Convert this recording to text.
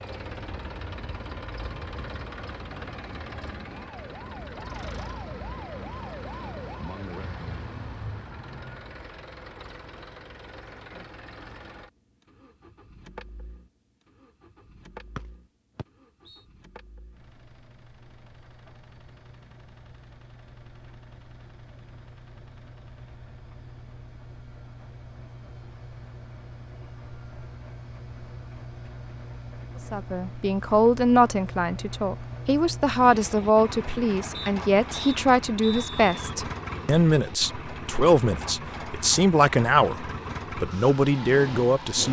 Supper, being cold and not inclined to talk. He was the hardest of all to please, and yet he tried to do his best. 10 minutes, 12 minutes, it seemed like an hour, but nobody dared go up to see